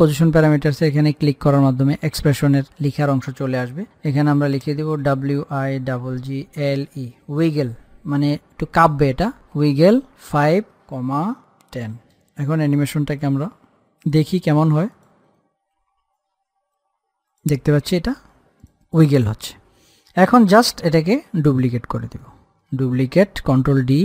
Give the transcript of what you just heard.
Position প্যারামিটারসে এখানে click করার মাধ্যমে এক্সপ্রেশনের লেখার অংশ চলে আসবে। এখানে আমরা লিখে দেব WIGGLE উইগেল, মানে একটু কাঁপবে এটা, উইগেল 5,10। এখন অ্যানিমেশনটাকে আমরা দেখি কেমন হয়। দেখতে পাচ্ছি এটা উইগেল হচ্ছে। এখন জাস্ট এটাকে ডুপ্লিকেট করে দেব, ডুপ্লিকেট, কন্ট্রোল D